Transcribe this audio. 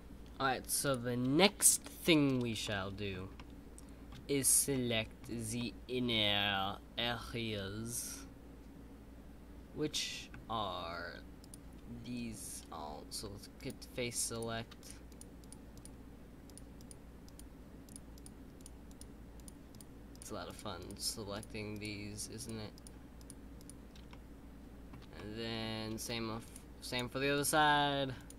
Alright, so the next thing we shall do is select the inner areas, which are these all. So let's get face select. It's a lot of fun selecting these, isn't it? And then same for the other side.